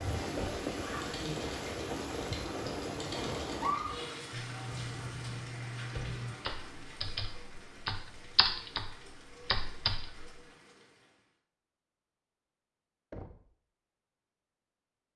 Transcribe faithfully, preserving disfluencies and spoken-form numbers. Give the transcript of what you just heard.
(no speech)